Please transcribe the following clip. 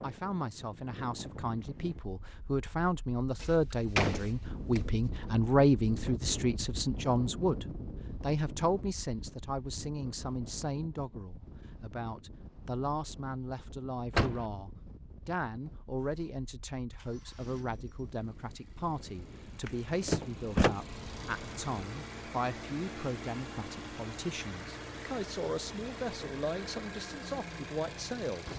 I found myself in a house of kindly people who had found me on the third day wandering, weeping and raving through the streets of St John's Wood. They have told me since that I was singing some insane doggerel about the last man left alive, hurrah. Dan already entertained hopes of a radical democratic party to be hastily built up at the time by a few pro-democratic politicians. I saw a small vessel lying some distance off with white sails.